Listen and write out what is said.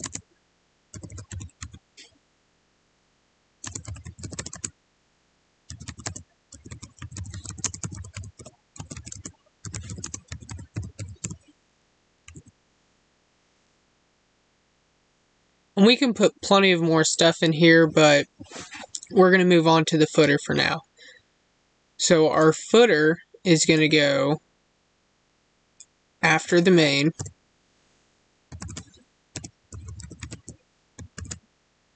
And we can put plenty of more stuff in here, but we're going to move on to the footer for now. So our footer is going to go after the main.